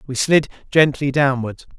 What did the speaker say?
We slid gently downwards.